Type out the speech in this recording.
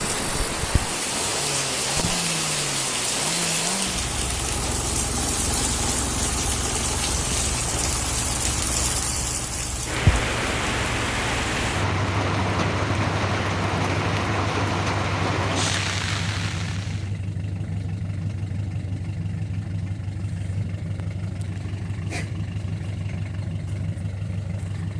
(no speech)